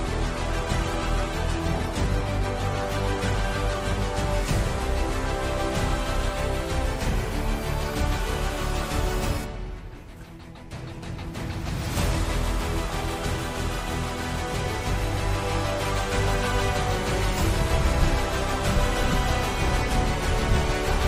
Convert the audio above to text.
(no speech)